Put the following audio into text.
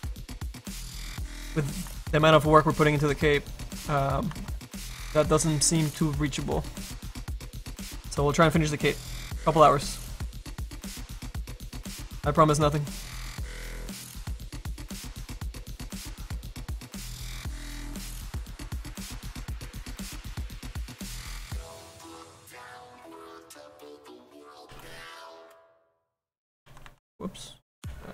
with the amount of work we're putting into the cape, that doesn't seem too reachable. So we'll try and finish the cape. Couple hours. I promise nothing. Whoops.